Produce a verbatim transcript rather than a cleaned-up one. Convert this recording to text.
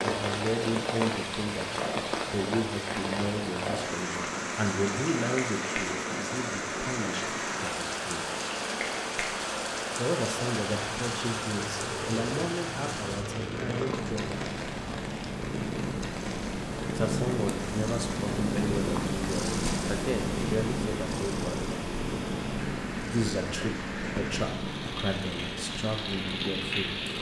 And then we point to think that the way has been known in this religion. And when he learns the truth, he will be punished for the truth. So what are some of the touching things? In the morning afterwards, I went to the so someone never spoken very well of Jesus. But then he really said that they were this is a trick, a trap, a crime, struggling to get free.